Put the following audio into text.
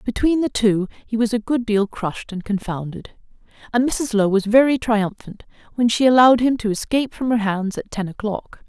Between the two he was a good deal crushed and confounded, and Mrs. Lowe was very triumphant when she allowed him to escape from her hands at 10 o'clock.